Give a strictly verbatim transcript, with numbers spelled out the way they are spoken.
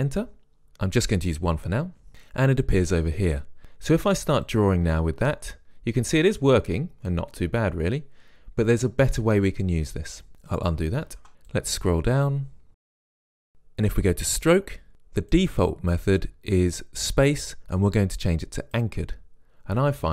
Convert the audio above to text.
Enter. I'm just going to use one for now, and it appears over here. So if I start drawing now with that, you can see it is working, and not too bad really, but there's a better way we can use this. I'll undo that. Let's scroll down, and if we go to stroke, the default method is space, and we're going to change it to anchored, and I find